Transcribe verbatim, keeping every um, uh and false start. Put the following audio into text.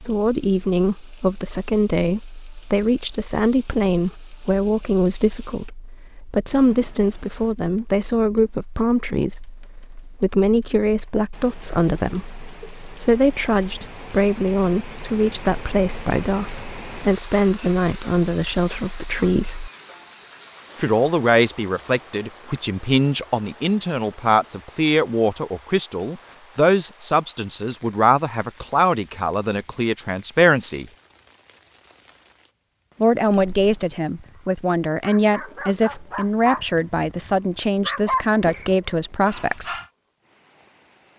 Toward evening of the second day, they reached a sandy plain where walking was difficult, but some distance before them they saw a group of palm trees, with many curious black dots under them. So they trudged bravely on to reach that place by dark, and spend the night under the shelter of the trees. Should all the rays be reflected which impinge on the internal parts of clear water or crystal, those substances would rather have a cloudy colour than a clear transparency. Lord Elmwood gazed at him with wonder, and yet as if enraptured by the sudden change this conduct gave to his prospects.